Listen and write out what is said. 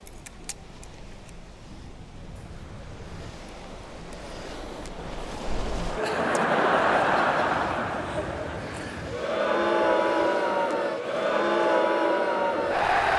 (no speech)